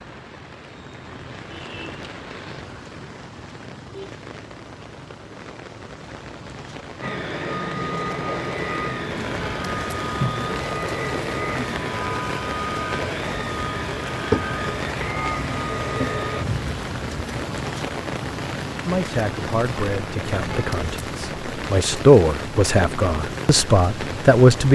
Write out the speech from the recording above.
My sack of hard bread to count the contents. My store was half gone. The spot that was to be